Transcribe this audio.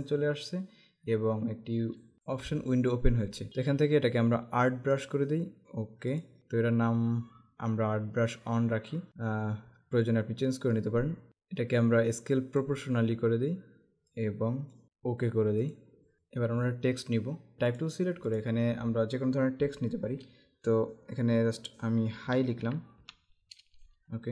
চলে আসছে এবং একটি অপশন উইন্ডো ওপেন হয়েছে। তো এখান থেকে এটাকে আমরা আর্ট ব্রাশ করে দিই। ওকে, তো এটার নাম আমরা আর্ট ব্রাশ অন রাখি, প্রয়োজনে আপনি চেঞ্জ করে নিতে পারেন। এটাকে আমরা স্কেল প্রপোর্শনালি করে দিই এবং ওকে করে দিই। এবার আমরা টেক্সট নিব, টাইপ টুল সিলেক্ট করে এখানে আমরা যে কোনো ধরনের টেক্সট নিতে পারি। তো এখানে জাস্ট আমি হাই লিখলাম। ওকে,